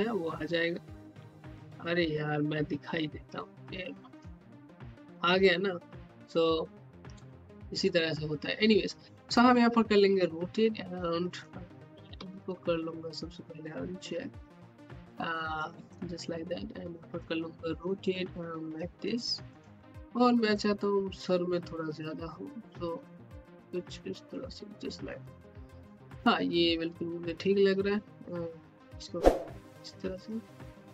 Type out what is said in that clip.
है वो आ जाएगा। अरे यार मैं दिखाई देता हूँ, आ गया ना। सो इसी तरह से होता है। एनीवेज सो हम यहाँ पर कर लेंगे रोटेट अराउंड, को कर लूँगा सबसे पहले uncheck just like that, and ऊपर कर लूँगा रोटेट अराउंड लाइक दिस। और मैं चाहता हूँ सर में थोड़ा ज़्यादा हो, तो कुछ इस तरह से जस्ट लाइक, हाँ ये बिल्कुल मुझे ठीक लग रहा है। इसको इस तरह से